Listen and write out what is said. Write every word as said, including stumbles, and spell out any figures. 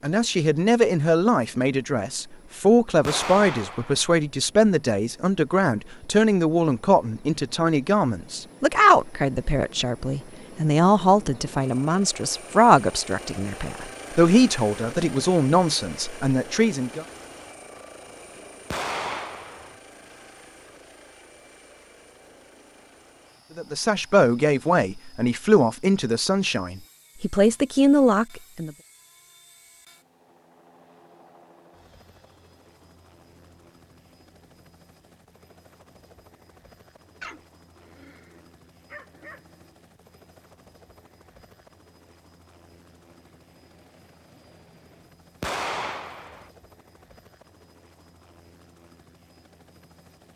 And as she had never in her life made a dress, four clever spiders were persuaded to spend the days underground, turning the wool and cotton into tiny garments. "Look out!" cried the parrot sharply, and they all halted to find a monstrous frog obstructing their path. Though he told her that it was all nonsense, and that trees and gu- that the sash bow gave way, and he flew off into the sunshine. He placed the key in the lock, and the